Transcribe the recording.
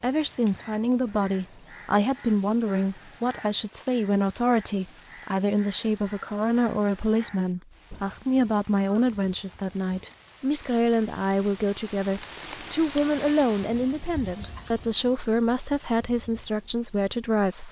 Ever since finding the body, I had been wondering what I should say when authority, either in the shape of a coroner or a policeman, asked me about my own adventures that night. "Miss Grayle and I will go together, 2 women alone and independent," said the chauffeur must have had his instructions where to drive.